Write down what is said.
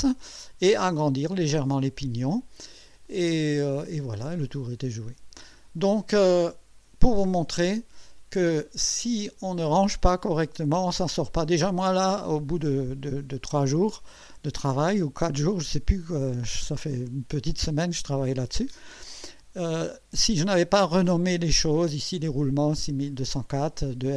droite et agrandir légèrement les pignons. Et voilà, le tour était joué. Donc, pour vous montrer que si on ne range pas correctement, on ne s'en sort pas. Déjà, moi, là, au bout de 3 jours de travail, ou 4 jours, je ne sais plus, ça fait une petite semaine que je travaille là-dessus. Si je n'avais pas renommé les choses, ici, les roulements 6204,